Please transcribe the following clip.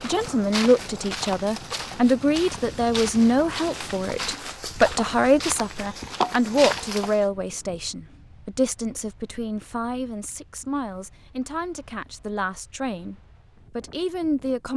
The gentlemen looked at each other and agreed that there was no help for it but to hurry the supper and walk to the railway station, a distance of between 5 and 6 miles, in time to catch the last train. But even the